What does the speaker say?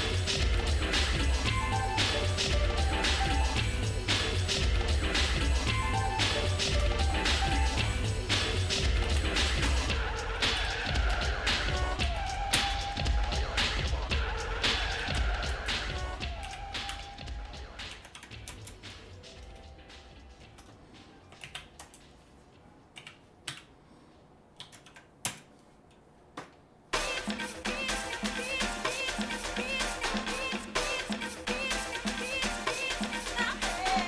(no speech)